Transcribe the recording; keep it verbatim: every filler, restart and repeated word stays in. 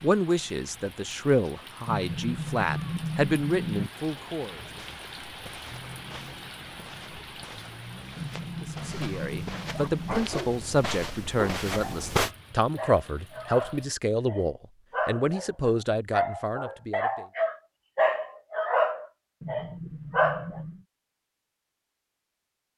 One wishes that the shrill, high G-flat had been written in full chords. The subsidiary, but the principal subject returned relentlessly. Tom Crawford helped me to scale the wall, and when he supposed I had gotten far enough to be out of danger,